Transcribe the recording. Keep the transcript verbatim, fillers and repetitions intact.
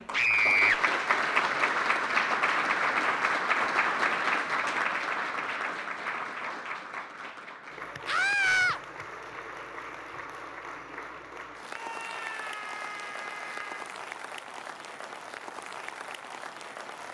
(no speech)